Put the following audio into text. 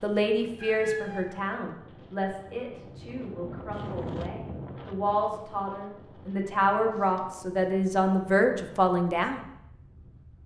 The lady fears for her town, lest it, too, will crumble away. The walls totter, and the tower rocks so that it is on the verge of falling down.